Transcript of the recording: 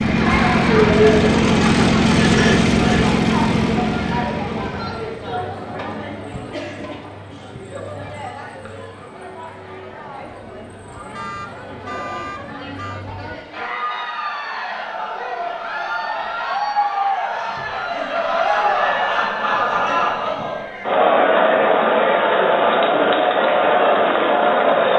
(no speech)